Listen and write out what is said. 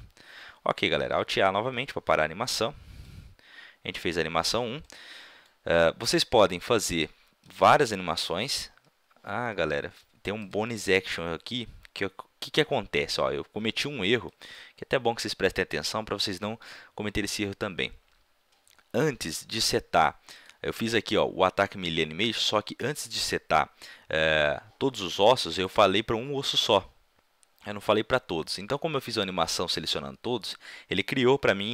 Ok, galera, Alt A novamente para parar a animação. A gente fez a animação 1. Vocês podem fazer várias animações. Galera, tem um bonus action aqui. O que acontece? Eu cometi um erro, que é até bom que vocês prestem atenção para vocês não cometerem esse erro também. Antes de setar, eu fiz aqui o ataque melee animation, só que antes de setar todos os ossos, eu falei para um osso só. Eu não falei para todos. Então, como eu fiz a animação selecionando todos, ele criou para mim